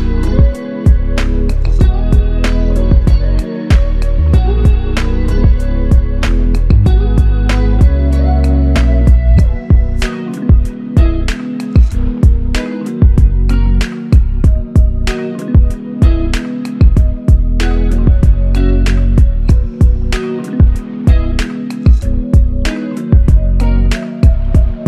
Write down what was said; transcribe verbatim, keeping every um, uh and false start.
(no speech)